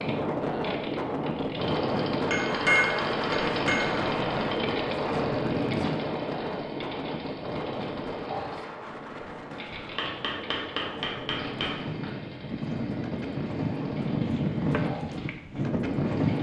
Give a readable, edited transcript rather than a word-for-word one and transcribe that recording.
(no speech)